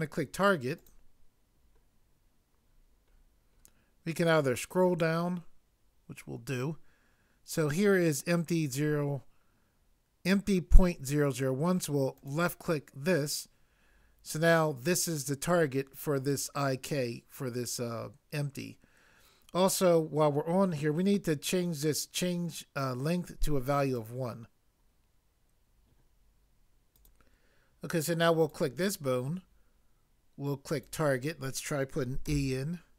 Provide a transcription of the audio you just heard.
I click target. We can either scroll down, which we'll do. So here is empty 0.001. So we'll left click this. So now this is the target for this IK, for this empty. Also, while we're on here, we need to change this length to a value of 1. Okay, so now we'll click this bone. We'll click target. Let's try putting E in.